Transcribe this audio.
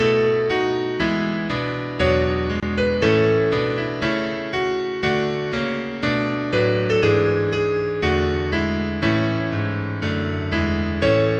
(no speech)